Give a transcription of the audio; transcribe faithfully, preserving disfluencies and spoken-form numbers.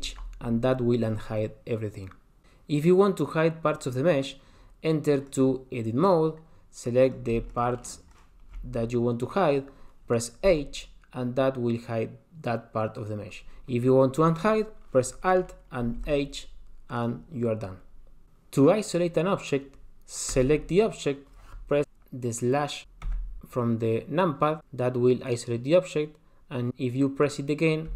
and that will unhide everything. If you want to hide parts of the mesh, enter to Edit Mode, select the parts that you want to hide, press H, and that will hide that part of the mesh. If you want to unhide, press Alt and H, and you are done. To isolate an object, select the object, press the slash from the numpad, that will isolate the object, and if you press it again,